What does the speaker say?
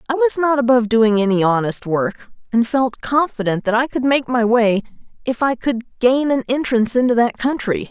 I was not above doing any honest work, and felt confident that I could make my way if I could gain an entrance into that country.